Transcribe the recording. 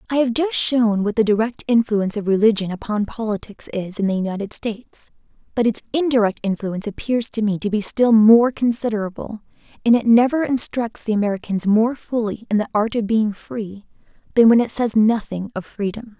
I have just shown what the direct influence of religion upon politics is in the United States, but its indirect influence appears to me to be still more considerable, and it never instructs the Americans more fully in the art of being free than when it says nothing of freedom.